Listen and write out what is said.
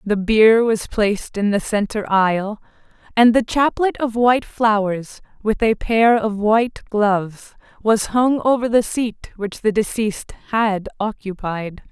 The bier was placed in the center aisle, and the chaplet of white flowers, with a pair of white gloves, was hung over the seat which the deceased had occupied.